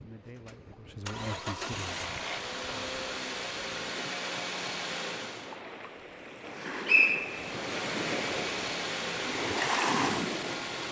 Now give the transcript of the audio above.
In the daylight, the bushes are mostly cedars.